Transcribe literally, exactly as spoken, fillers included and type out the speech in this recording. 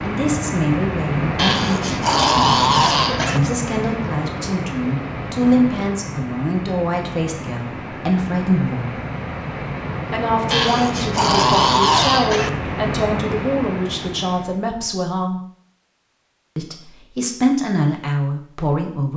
This is Mary wearing a Jesus candle clasped children, two limp hands belonging to a white-faced girl and a frightened boy. And after one took the bucket shower and turned to the wall on which the charts and maps were hung, he spent another hour poring over